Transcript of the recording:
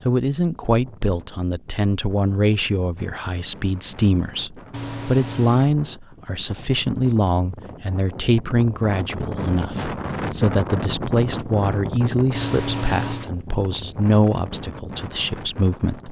so it isn't quite built on the 10-to-1 ratio of your high-speed steamers, but its lines are sufficiently long and they're tapering gradual enough so that the displaced water easily slips past and poses no obstacle to the ship's movement.